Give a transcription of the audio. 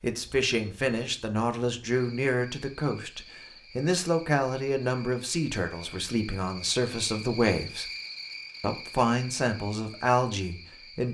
Its fishing finished, the Nautilus drew nearer to the coast. In this locality, a number of sea turtles were sleeping on the surface of the waves. Up fine samples of algae